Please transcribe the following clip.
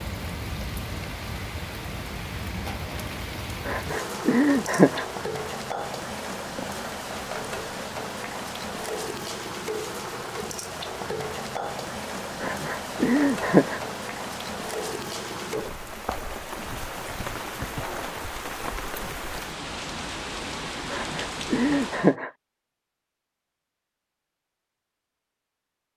(no speech)